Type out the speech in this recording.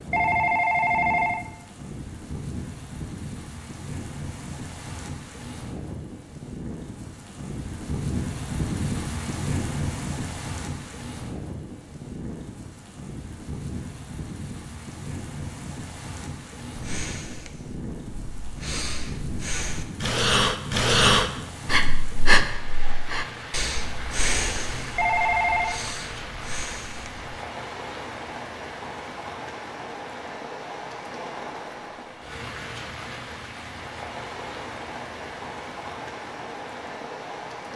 (no speech)